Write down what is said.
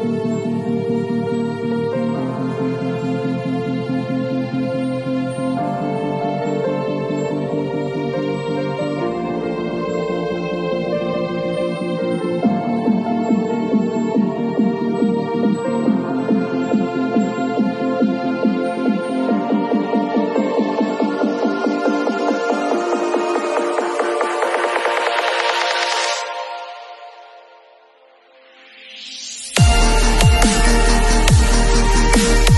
(no speech)